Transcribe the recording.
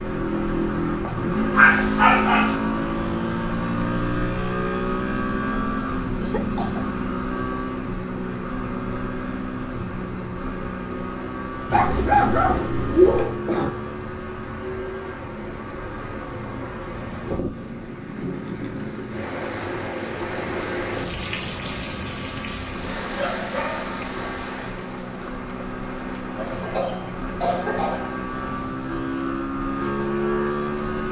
(no speech)